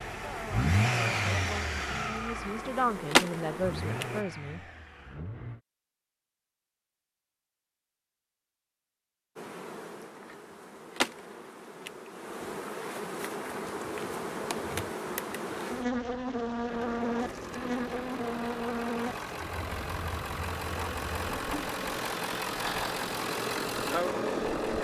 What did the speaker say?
Mr. Donkin, to whom that advertisement refers me.